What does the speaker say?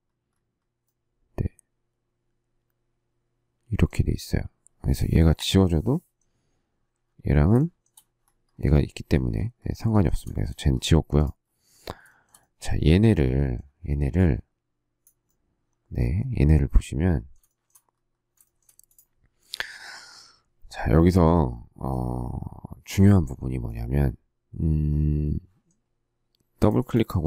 네. 이렇게 돼 있어요. 그래서 얘가 지워져도 얘랑은 얘가 있기 때문에 네, 상관이 없습니다. 그래서 쟤는 지웠고요. 자, 얘네를 보시면, 자, 여기서 중요한 부분이 뭐냐면 더블 클릭하고